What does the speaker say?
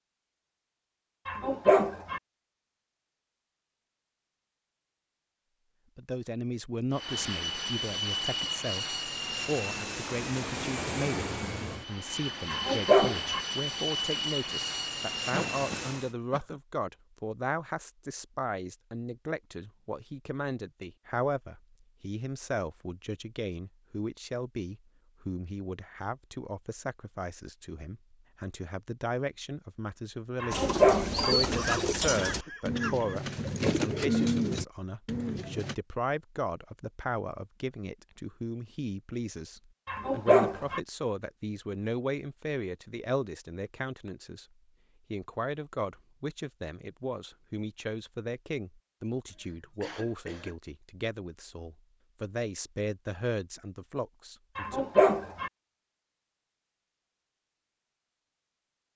But those enemies were not dismayed either at the attack itself, or at the great multitude that made it, and received them with great courage. Wherefore take notice that thou art under the wrath of God, for thou hast despised and neglected what he commanded thee. However, he himself will judge again who it shall be whom he would have to offer sacrifices to him, and to have the direction of matters of religion. For it is absurd that Korah, ambitious of this honor, should deprive God of the power of giving it to whom he pleases. And when the prophet saw that these were no way inferior to the eldest in their countenances, he inquired of God which of them it was whom he chose for their king. The multitude were also guilty together with Saul, for they spared the herds and the flocks, and took